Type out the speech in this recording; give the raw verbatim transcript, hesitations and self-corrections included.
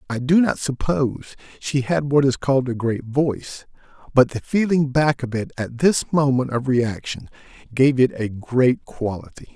I do not suppose she had what is called a great voice, but the feeling back of it at this moment of reaction gave it a great quality.